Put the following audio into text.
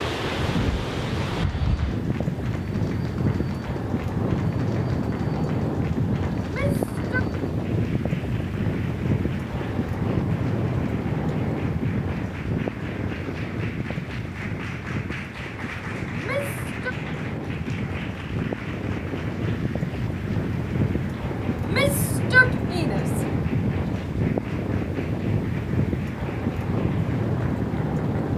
(no speech)